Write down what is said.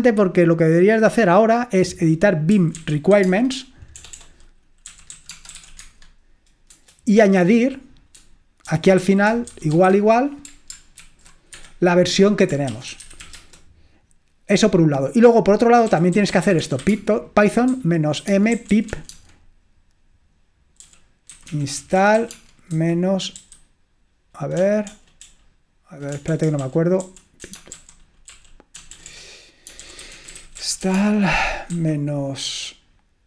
Porque lo que deberías de hacer ahora es editar BIM Requirements y añadir aquí al final, igual, la versión que tenemos. Eso por un lado. Y luego por otro lado también tienes que hacer esto, Python-m pip install a ver, espérate que no me acuerdo. Install